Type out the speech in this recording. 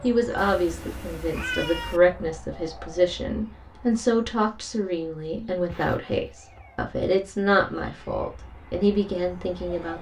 He was obviously convinced of the correctness of his position, and so talked serenely and without haste. "It's not my fault," and he began thinking about